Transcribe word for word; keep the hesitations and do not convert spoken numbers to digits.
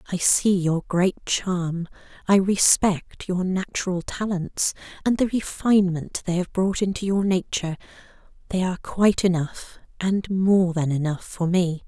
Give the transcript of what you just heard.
I see your great charm, I respect your natural talents, and the refinement they have brought into your nature. They are quite enough, and more than enough for me.